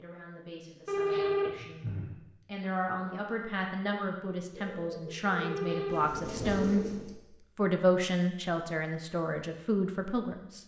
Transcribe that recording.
around the base of the summit location. Mm. And there are on the upward path a number of Buddhist temples and shrines made of blocks of stone for devotion, shelter, and the storage of food for pilgrims.